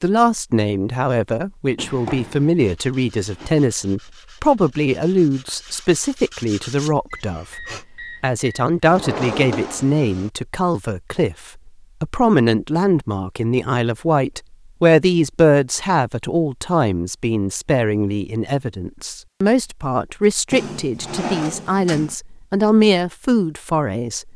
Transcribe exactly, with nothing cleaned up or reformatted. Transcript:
The last named, however, which will be familiar to readers of Tennyson, probably alludes specifically to the rock dove, as it undoubtedly gave its name to Culver Cliff, a prominent landmark in the Isle of Wight, where these birds have at all times been sparingly in evidence, for the most part restricted to these islands and are mere food forays,